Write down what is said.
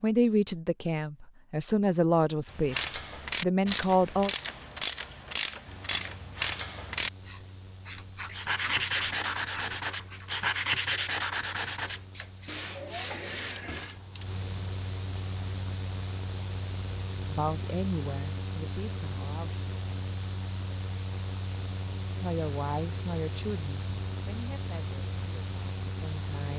When they reached the camp, as soon as the lodge was pitched, the men called all about anywhere. The peace can go out. Not your wives, not your children. When he had said this, he looked up. One time